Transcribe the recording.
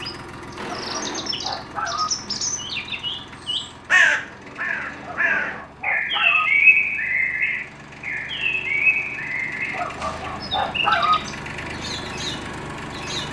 (no speech)